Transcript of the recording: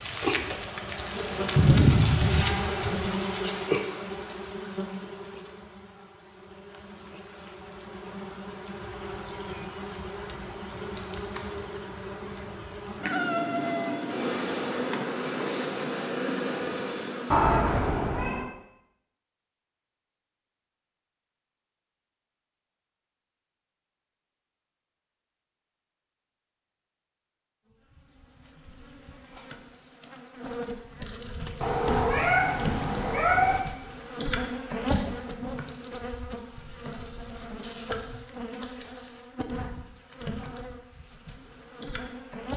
(no speech)